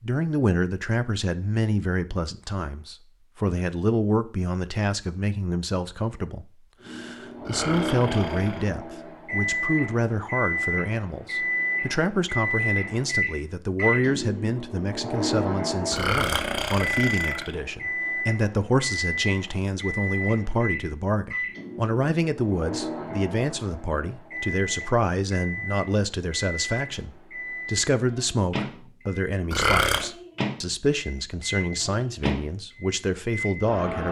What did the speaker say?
During the winter, the trappers had many very pleasant times, for they had little work beyond the task of making themselves comfortable. The snow fell to a great depth, which proved rather hard for their animals. The trappers comprehended instantly that the warriors had been to the Mexican settlements in Sonora on a thieving expedition, and that the horses had changed hands with only one party to the bargain. On arriving at the woods, the advance of the party, to their surprise and not less to their satisfaction, discovered the smoke of their enemies' fires. Suspicions concerning signs of Indians, which their faithful dog had